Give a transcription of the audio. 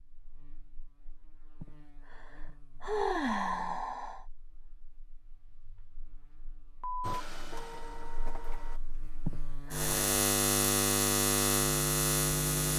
(no speech)